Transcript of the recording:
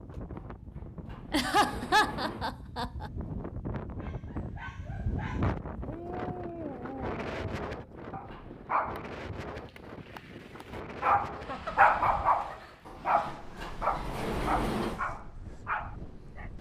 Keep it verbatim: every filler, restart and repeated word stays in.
(no speech)